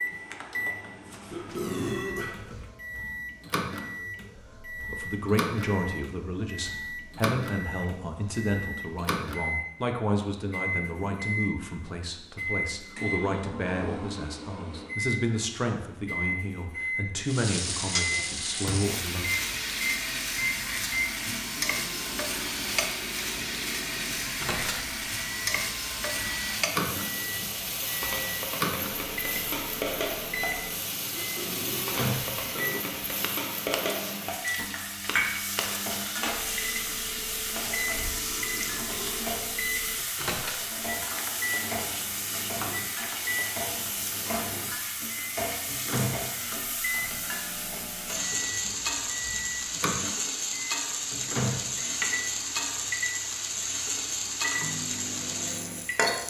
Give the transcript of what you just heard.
But for the great majority of the religious, heaven and hell are incidental to right and wrong. Likewise was denied them the right to move from place to place, or the right to bear or possess arms. This has been the strength of the Iron Heel, and too many of the comrades have been slow and late.